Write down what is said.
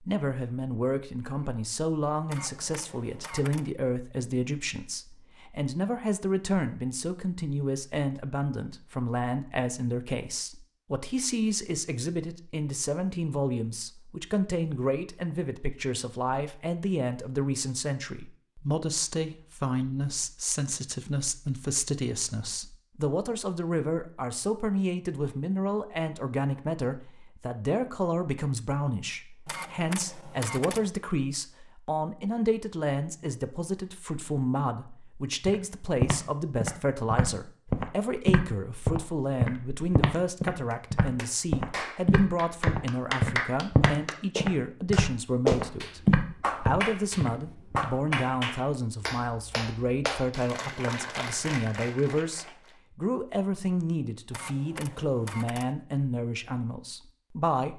Never have men worked in companies so long and successfully at tilling the earth as the Egyptians, and never has the return been so continuous and abundant from land as in their case. What he sees is exhibited in the 17 volumes, which contain great and vivid pictures of life at the end of the recent century. Modesty, fineness, sensitiveness, and fastidiousness. The waters of the river are so permeated with mineral and organic matter that their color becomes brownish. Hence, as the waters decrease, on inundated lands is deposited fruitful mud, which takes the place of the best fertilizer. Every acre of fruitful land between the first cataract and the sea had been brought from Inner Africa, and each year additions were made to it. Out of this mud, borne down thousands of miles from the great fertile uplands of Abyssinia by rivers, grew everything needed to feed and clothe man and nourish animals. By